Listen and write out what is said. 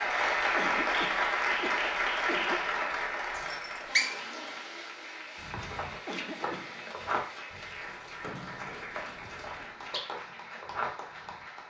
(no speech)